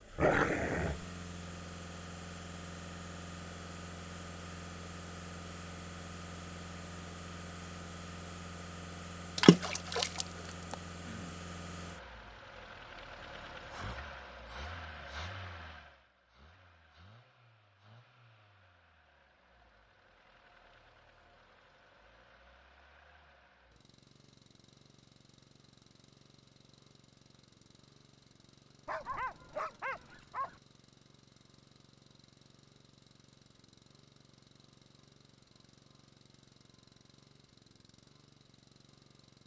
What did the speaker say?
(no speech)